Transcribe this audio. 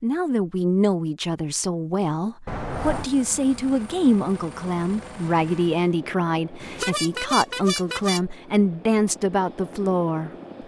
Now that we know each other so well, what do you say to a game, Uncle Clem? Raggedy Andy cried as he caught Uncle Clem and danced about the floor.